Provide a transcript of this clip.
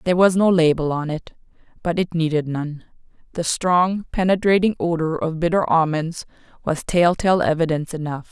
There was no label on it, but it needed none. The strong, penetrating odor of bitter almonds was telltale evidence enough.